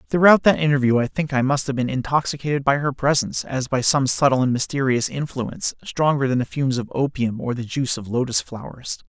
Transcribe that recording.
Throughout that interview, I think I must have been intoxicated by her presence, as by some subtle and mysterious influence, stronger than the fumes of opium or the juice of lotus flowers.